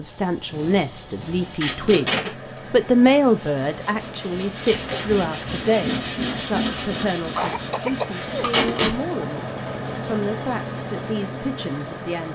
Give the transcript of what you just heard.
substantial nest of leafy twigs, but the male bird actually sits throughout the day. Such paternal substitutions appear all the more remarkable from the fact that these pigeons of the